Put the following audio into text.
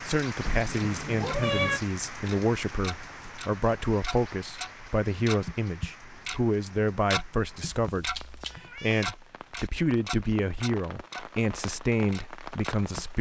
Certain capacities and tendencies in the worshipper are brought to a focus by the hero's image, who is thereby first discovered, and deputed to be a hero, and sustained becomes a spirit.